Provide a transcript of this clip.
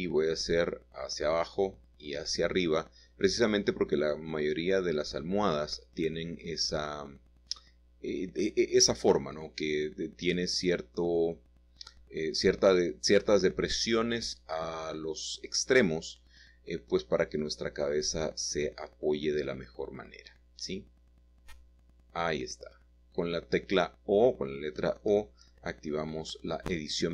y voy a hacer hacia abajo y hacia arriba, precisamente porque la mayoría de las almohadas tienen esa forma, ¿no? Que tiene ciertas depresiones a los extremos, pues para que nuestra cabeza se apoye de la mejor manera, ¿sí? Ahí está. Con la tecla O, con la letra O, activamos la edición